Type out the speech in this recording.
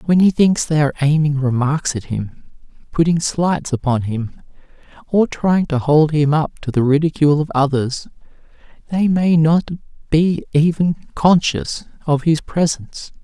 when he thinks they are aiming remarks at him, putting slights upon him, or trying to hold him up to the ridicule of others, they may not be even conscious of his presence.